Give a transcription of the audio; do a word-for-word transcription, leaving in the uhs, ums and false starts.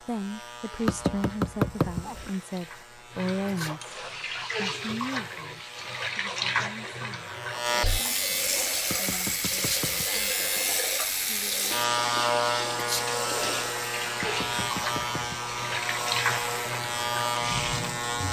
Then the priest turned himself about and said, Oremus,